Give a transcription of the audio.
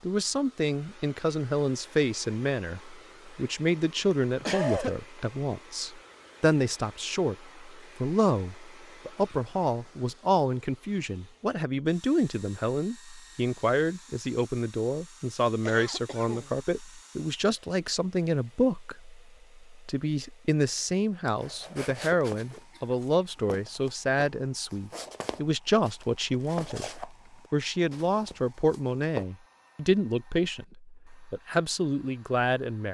There was something in Cousin Helen's face and manner which made the children at home with her at once. Then they stopped short, for lo, the upper hall was all in confusion. "What have you been doing to them, Helen?" he inquired as he opened the door and saw the merry circle on the carpet. It was just like something in a book, to be in the same house with the heroine of a love story so sad and sweet. It was just what she wanted, for she had lost her portemonnaie. He didn't look patient, but absolutely glad and merry.